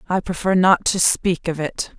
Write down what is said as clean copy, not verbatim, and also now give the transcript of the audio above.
I prefer not to speak of it.